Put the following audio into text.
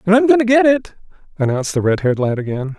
And I'm going to get it, announced the red-haired lad again.